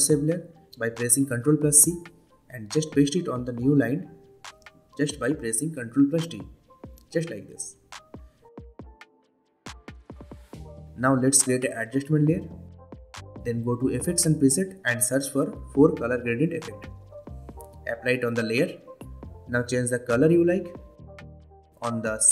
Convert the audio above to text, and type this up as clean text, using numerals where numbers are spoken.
shape layer by pressing Ctrl+C and just paste it on the new line just by pressing Ctrl+D, just like this. Now let's create an adjustment layer. Then go to Effects and Preset and search for 4 color gradient effect. Apply it on the layer. Now change the color you like. On the